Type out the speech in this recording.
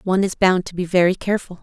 one is bound to be very careful.